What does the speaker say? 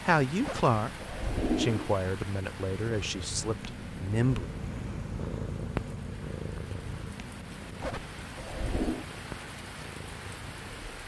"How you, Clark?" she inquired a minute later as she slipped nimbly.